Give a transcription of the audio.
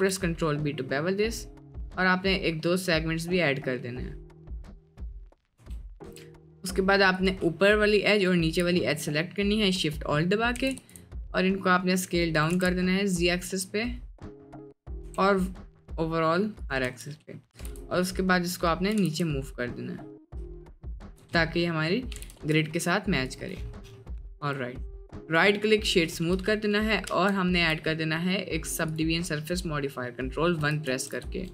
Press Ctrl+B to bevel this, और आपने 1-2 segments भी ऐड कर देने हैं। उसके बाद आपने ऊपर वाली एज और नीचे वाली एज सेलेक्ट करनी है Shift Alt दबा के, और इनको आपने स्केल डाउन कर देना है Z एक्सिस पे और ओवरऑल R एक्सिस पे, और उसके बाद इसको आपने नीचे मूव कर देना है ताकि हमारी ग्रिड के साथ मैच करे। और राइट क्लिक शेड स्मूथ कर देना है, और हमने ऐड कर देना है एक sub division surface modifier Ctrl+1 press करके।